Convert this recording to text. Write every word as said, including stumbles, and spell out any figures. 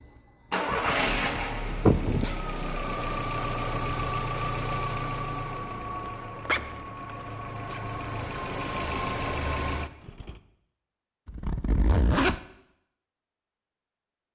(no speech)